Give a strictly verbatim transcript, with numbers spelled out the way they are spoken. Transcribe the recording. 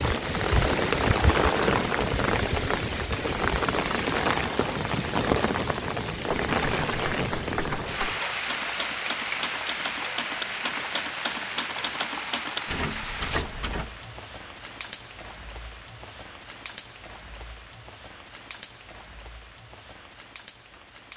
(no speech)